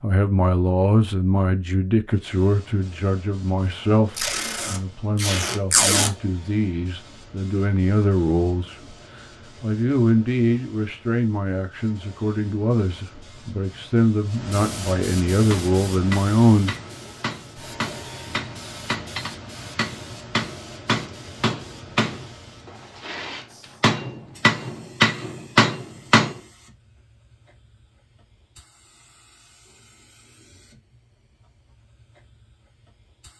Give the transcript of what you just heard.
I have my laws and my judicature to judge of myself, and apply myself more to these than to any other rules. I do indeed restrain my actions according to others, but extend them not by any other rule than my own.